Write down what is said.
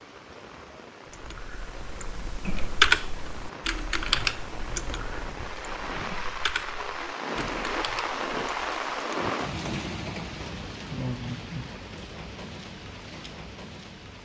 (no speech)